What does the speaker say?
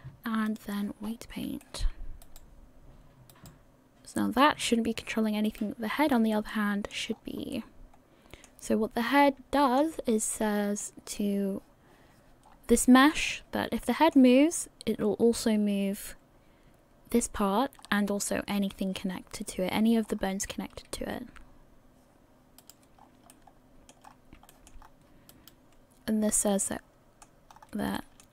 and then white paint. So now that shouldn't be controlling anything. The head, on the other hand, should be. So what the head does is says to this mesh that if the head moves, it will also move this part and also anything connected to it, any of the bones connected to it. And this says that